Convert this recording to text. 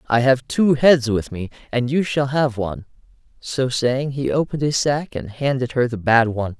I have 2 heads with me, and you shall have one." So saying, he opened his sack and handed her the bad one.